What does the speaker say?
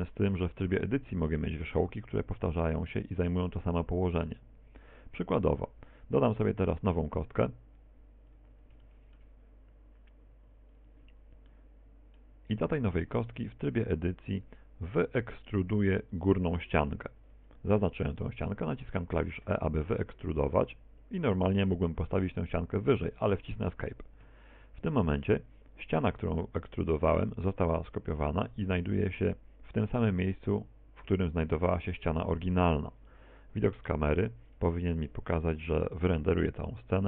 z tym, że w trybie edycji mogę mieć wierzchołki, które powtarzają się i zajmują to samo położenie. Przykładowo, dodam sobie teraz nową kostkę i dla tej nowej kostki w trybie edycji wyekstruduję górną ściankę. Zaznaczyłem tę ściankę, naciskam klawisz E, aby wyekstrudować i normalnie mógłbym postawić tę ściankę wyżej, ale wcisnę Escape. W tym momencie ściana, którą ekstrudowałem, została skopiowana i znajduje się w tym samym miejscu, w którym znajdowała się ściana oryginalna. Widok z kamery powinien mi pokazać, że wyrenderuję całą scenę.